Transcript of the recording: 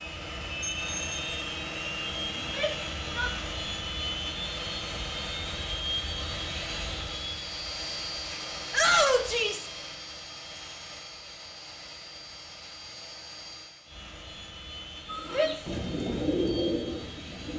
Oh, jeez! Oops!